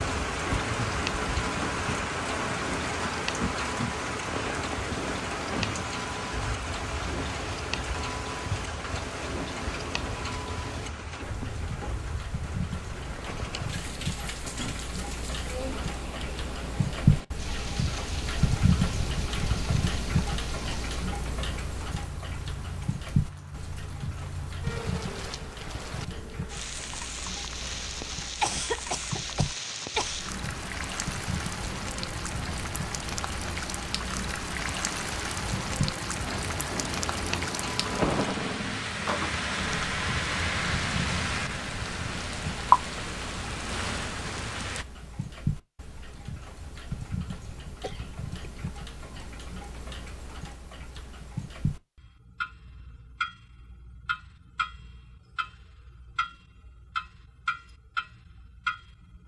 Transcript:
(no speech)